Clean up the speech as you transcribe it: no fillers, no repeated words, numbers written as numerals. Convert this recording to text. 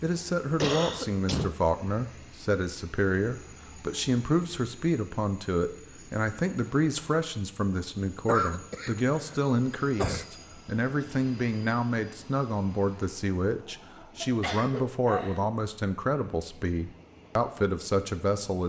"It has set her to waltzing, Mr. Faulkner," said his superior, "but she improves her speed upon it, and I think the breeze freshens from this new quarter." The gale still increased, and everything being now made snug on board the Sea Witch, she was run before it with almost incredible speed. The outfit of such a vessel